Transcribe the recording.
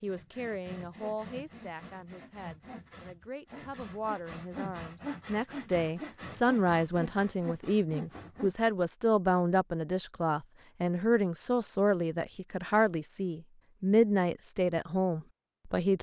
He was carrying a whole haystack on his head and a great tub of water in his arms. Next day Sunrise went hunting with Evening, whose head was still bound up in a dishcloth, and hurting so sorely that he could hardly see. Midnight stayed at home, but he